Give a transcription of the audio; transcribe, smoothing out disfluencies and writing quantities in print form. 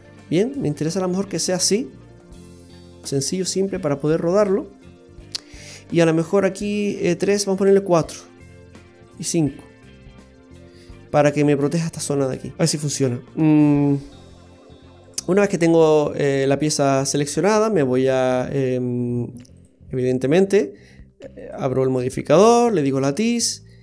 Bien, me interesa a lo mejor que sea así, sencillo, simple, para poder rodarlo. Y a lo mejor aquí 3, vamos a ponerle 4 y 5 para que me proteja esta zona de aquí. A ver si funciona. Una vez que tengo la pieza seleccionada, me voy a, evidentemente, abro el modificador, le digo latiz